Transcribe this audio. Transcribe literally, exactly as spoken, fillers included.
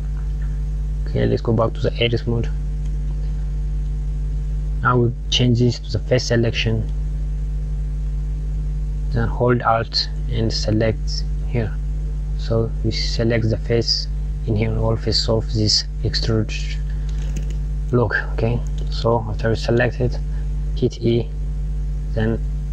Okay, let's go back to the edit mode. Now we change this to the face selection, then hold Alt and select here. So we select the face in here, always solve this extrude look. Okay, so after we select it, hit E, then